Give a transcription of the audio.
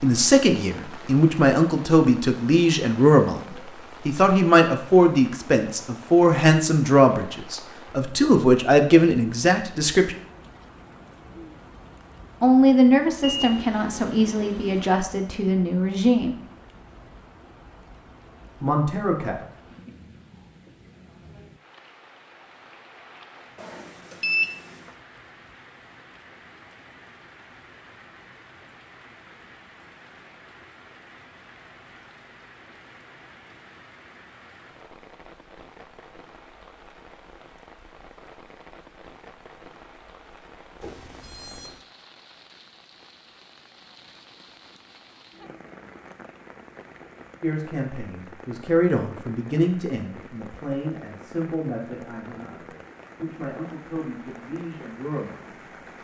In the second year, in which my uncle Toby took Liege and Ruremont, he thought he might afford the expense of 4 handsome drawbridges, of 2 of which I have given an exact description. Only the nervous system cannot so easily be adjusted to the new regime. Montero Cap. Here's campaign was carried on from beginning to end in the plain and simple method I denied, which my uncle Toby took Liege and Ruremont,